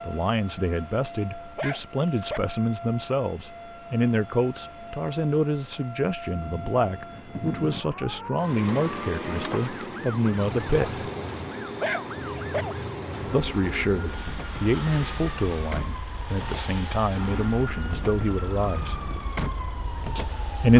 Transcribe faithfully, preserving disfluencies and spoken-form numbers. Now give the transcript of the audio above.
The lions they had bested were splendid specimens themselves, and in their coats Tarzan noted a suggestion of the black, which was such a strongly marked characteristic of Numa the Pit. Thus reassured, the ape-man spoke to the lion, and at the same time made a motion as though he would arise. And in